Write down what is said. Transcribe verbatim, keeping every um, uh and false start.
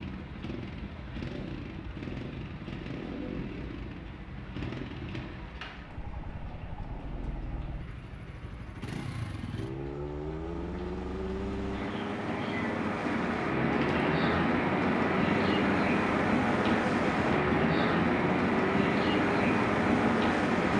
(no speech)